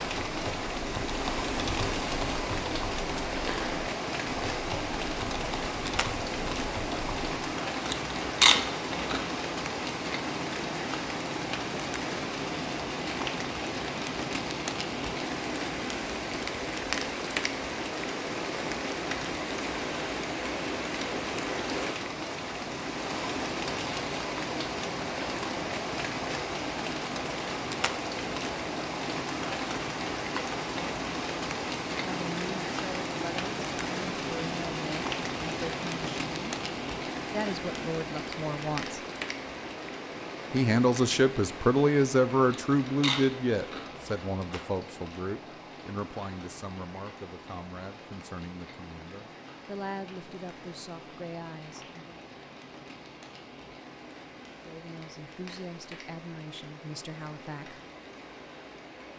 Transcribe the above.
I believe so. Let us burn my milk and break my machine. That is what Lord Luxmore wants. He handles a ship as prettily as ever a true blue did yet, said one of the forecastle group, in replying to some remark of a comrade concerning the commander. The lad lifted up those soft gray eyes and Ravenel's enthusiastic admiration of Mr. Halifax.